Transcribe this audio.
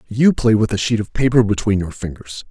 You play with a sheet of paper between your fingers.